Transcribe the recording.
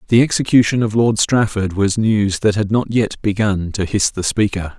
The execution of Lord Strafford was news that had not yet begun to hiss the Speaker.